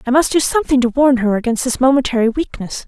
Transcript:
I must do something to warn her against this momentary weakness.